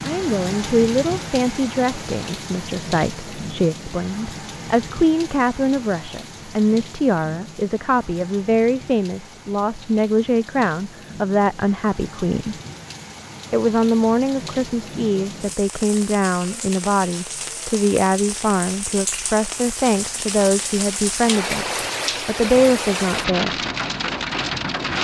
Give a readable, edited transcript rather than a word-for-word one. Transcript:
"I'm going to a little fancy dress dance, Mr. Sykes," she explained, "as Queen Catherine of Russia, and this tiara is a copy of the very famous lost negligee crown of that unhappy queen." It was on the morning of Christmas Eve that they came down in a body to the Abbey farm to express their thanks to those who had befriended them, but the bailiff was not there.